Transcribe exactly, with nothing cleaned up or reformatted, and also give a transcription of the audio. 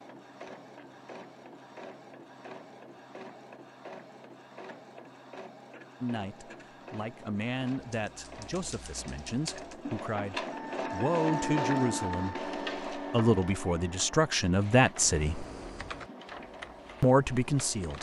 Night, like a man that Josephus mentions, who cried, "Woe to Jerusalem," a little before the destruction of that city. More to be concealed.